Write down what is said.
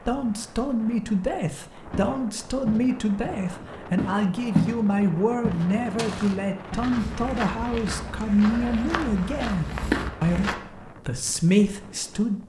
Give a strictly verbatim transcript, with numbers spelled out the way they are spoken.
Don't stone me to death, don't stone me to death, and I'll give you my word never to let Tom Totherhouse come near me again. While the smith stood